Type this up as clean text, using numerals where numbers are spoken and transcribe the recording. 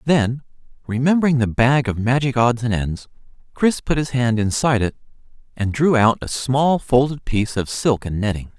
Then, remembering the bag of magic odds and ends, Chris put his hand inside it and drew out a small folded piece of silk and netting.